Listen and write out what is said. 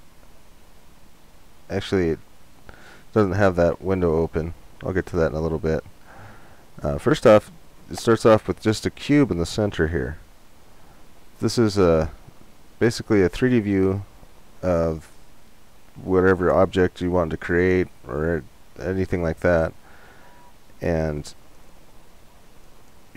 Actually, it doesn't have that window open. I'll get to that in a little bit. First off, it starts off with just a cube in the center here. This is basically a 3D view of whatever object you want to create or anything like that. And